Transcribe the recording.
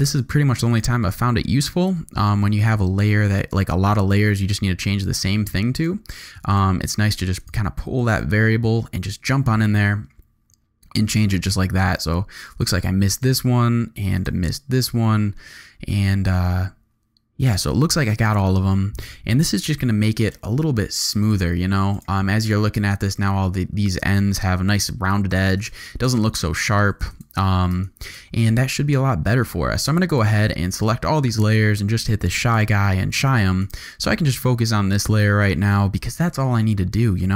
This is pretty much the only time I've found it useful. When you have a layer that, like a lot of layers, you just need to change the same thing to. It's nice to just kind of pull that variable and just jump on in there and change it just like that. So looks like I missed this one and missed this one, and yeah, so it looks like I got all of them, and this is just going to make it a little bit smoother, you know. As you're looking at this now, all these ends have a nice rounded edge. It doesn't look so sharp, and that should be a lot better for us. So I'm going to go ahead and select all these layers and just hit the shy guy and shy them, so I can just focus on this layer right now because that's all I need to do, you know.